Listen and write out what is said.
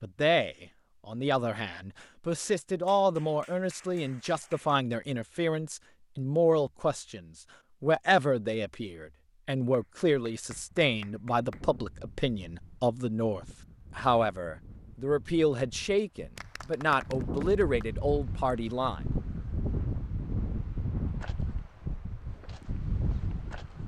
But they, on the other hand, persisted all the more earnestly in justifying their interference in moral questions wherever they appeared, and were clearly sustained by the public opinion of the North. However, the repeal had shaken, but not obliterated, old party lines.